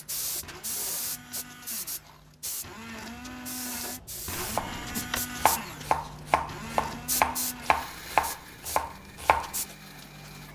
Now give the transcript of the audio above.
(no speech)